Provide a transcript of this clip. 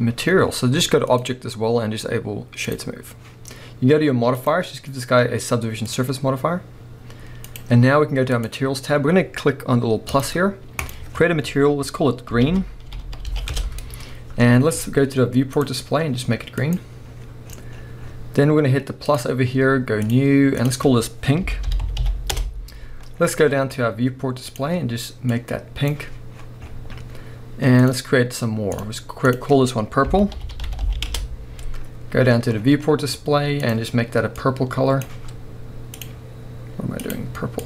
material. So just go to object as well and disable shade smooth. You go to your modifiers, just give this guy a subdivision surface modifier. And now we can go to our materials tab. We're going to click on the little plus here, create a material, let's call it green. And let's go to the viewport display and just make it green. Then we're going to hit the plus over here, go new, and let's call this pink. Let's go down to our viewport display and just make that pink. And let's create some more. Let's call this one purple. Go down to the viewport display and just make that a purple color. What am I doing? Purple.